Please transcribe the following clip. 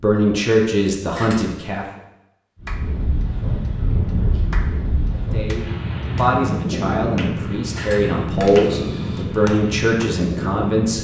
burning churches, the hunted calf. Bodies of a child and a priest carried on poles, burning churches and convents.